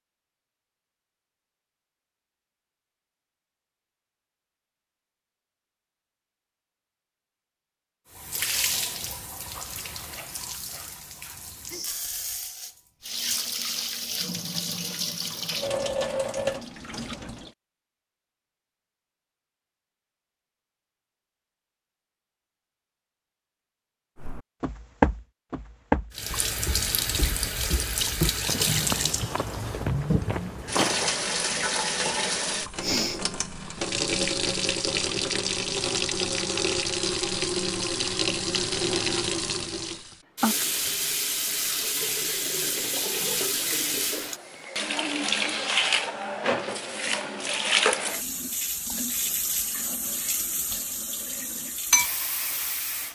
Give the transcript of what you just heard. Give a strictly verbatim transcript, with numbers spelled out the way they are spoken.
(no speech)